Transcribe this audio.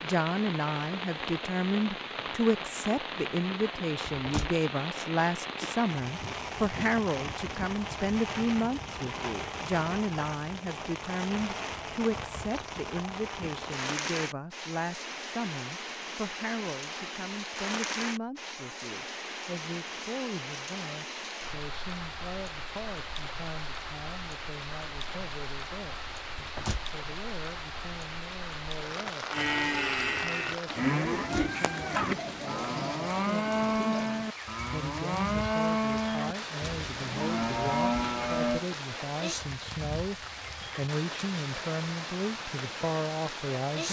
John and I have determined to accept the invitation you gave us last summer for Harold to come and spend a few months with you. John and I have determined to accept the invitation you gave us last summer for Harold to come and spend a few months with you. As the explorers advanced, they assumed wild depart from time to time that they might recover their death. So the air became more and more rough. No dress became somewhat difficult. But as long as the stars were apart, only to behold the rock carpeted with ice and snow, and reaching interminably to the far-off horizon.